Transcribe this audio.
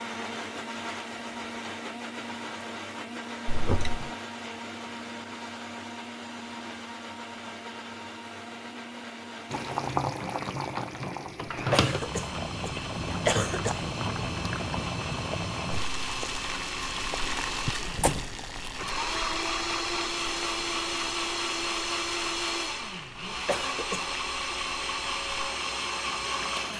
(no speech)